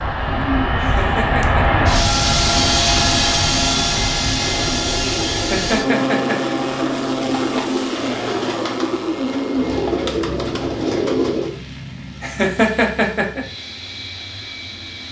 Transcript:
(no speech)